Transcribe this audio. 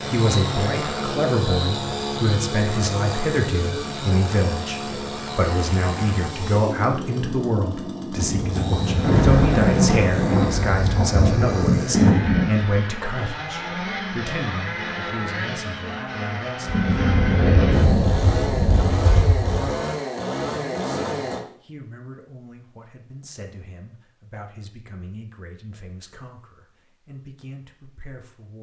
He was a bright, clever boy who had spent his life hitherto in a village, but was now eager to go out into the world to seek his fortune. So he dyed his hair and disguised himself in other ways, and went to Carthage, pretending that he was a messenger around Ralston. He remembered only what had been said to him about his becoming a great and famous conqueror, and began to prepare for war.